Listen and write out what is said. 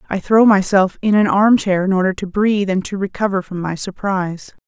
I throw myself in an armchair in order to breathe and to recover from my surprise.